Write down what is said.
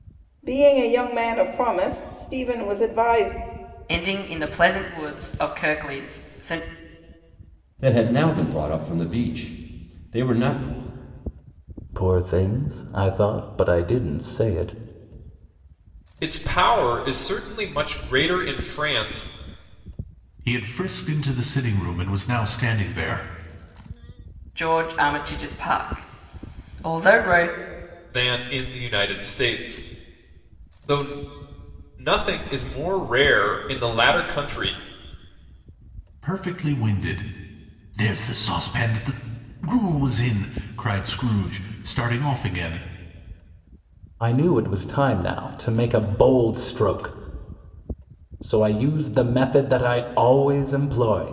Being a young man of promise, Stephen was advised, ending in the pleasant woods of Kirklees, that had now been brought up from the beach. They were not... Poor things, I thought, but I didn't say it. Its power is certainly much greater in France. He had frisked into the sitting room and was now standing there. George Armitage's Park. Although than in the United States. Though nothing is more rare in the latter country. Perfectly winded. There's the saucepan that the gruel was in, cried Scrooge, starting off again. I knew it was time now to make a bold stroke, so I used the method that I always employ.